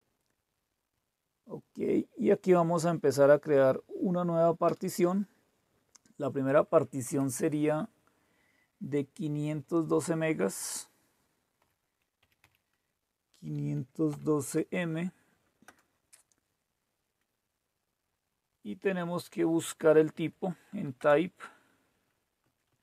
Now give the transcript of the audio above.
Ok, y aquí vamos a empezar a crear una nueva partición. La primera partición sería de 512 megas, 512M, y tenemos que buscar el tipo en type.